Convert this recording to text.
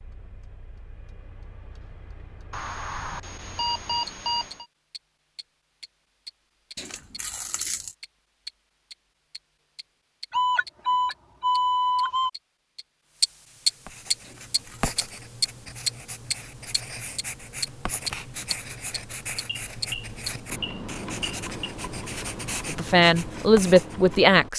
Fan, Elizabeth with the axe.